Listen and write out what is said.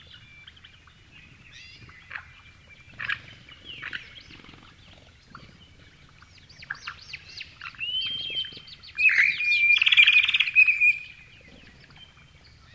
(no speech)